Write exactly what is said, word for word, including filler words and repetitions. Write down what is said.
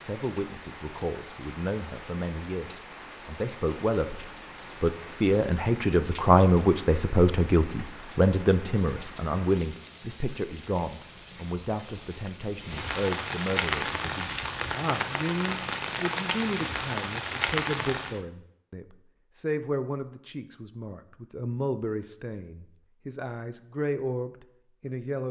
Several witnesses were called who had known her for many years, and they spoke well of her, but fear and hatred of the crime of which they supposed her guilty rendered them timorous and unwilling. "This picture is gone, and was doubtless the temptation which urged the murderer to produce it." "Ah, then, if you do need a kindness, take a book for him, save where one of the cheeks was marked with a mulberry stain, his eyes grey-orbed in a yellow